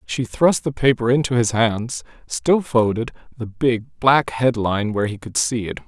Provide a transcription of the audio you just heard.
She thrust the paper into his hands, still folded, the big black headline where he could see it.